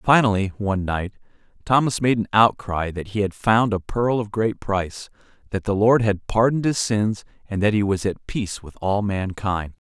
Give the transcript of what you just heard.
Finally, one night, Thomas made an outcry that he had found a pearl of great price, that the Lord had pardoned his sins, and that he was at peace with all mankind.